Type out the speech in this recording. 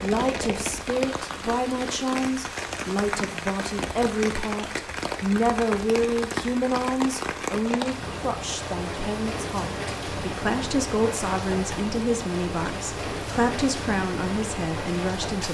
Light of spirit, by my charms, light of body, every part, never weary, human arms, only crush thy parent's heart. He clashed his gold sovereigns into his money box, clapped his crown on his head, and rushed into